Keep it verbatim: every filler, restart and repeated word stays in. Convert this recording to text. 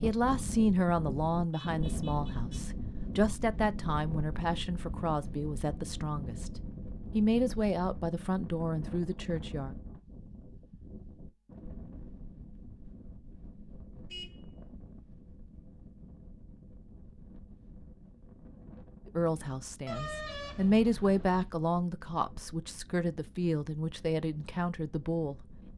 He had last seen her on the lawn behind the small house, just at that time when her passion for Crosby was at the strongest. He made his way out by the front door and through the churchyard. The Earl's house stands, and made his way back along the copse which skirted the field in which they had encountered the bull.